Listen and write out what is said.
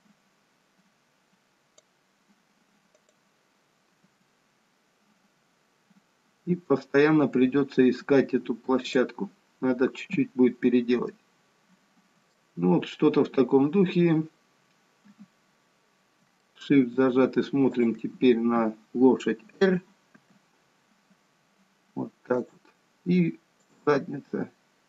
И постоянно придется искать эту площадку. Надо чуть-чуть будет переделать. Ну вот что-то в таком духе. Shift зажат и смотрим теперь на лошадь R. Вот так вот. И задница